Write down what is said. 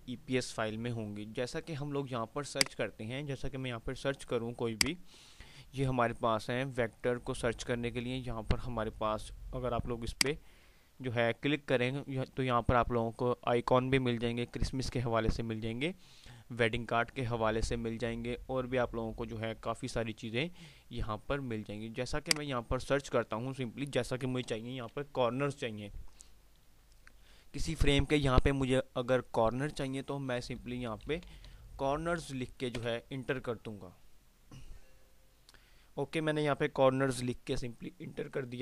EPS file में होंगी। जैसा कि हम लोग यहाँ पर सर्च करते हैं, जैसा कि मैं यहाँ पर सर्च करूँ कोई भी, ये हमारे पास है वेक्टर को सर्च करने के लिए। यहाँ पर हमारे पास अगर आप लोग इस पर जो है क्लिक करेंगे तो यहाँ पर आप लोगों को आइकॉन भी मिल जाएंगे, क्रिसमस के हवाले से मिल जाएंगे, वेडिंग कार्ड के हवाले से मिल जाएंगे, और भी आप लोगों को जो है काफ़ी सारी चीज़ें यहाँ पर मिल जाएंगी। जैसा कि मैं यहाँ पर सर्च करता हूँ सिंपली, जैसा कि मुझे चाहिए यहाँ पर कॉर्नर्स चाहिए किसी फ्रेम के, यहाँ पे मुझे अगर कॉर्नर चाहिए तो मैं सिंपली यहाँ पे कॉर्नर्स लिख के जो है इंटर कर दूँगा। ओके, मैंने यहाँ पे कॉर्नर्स लिख के सिंपली इंटर कर दिया।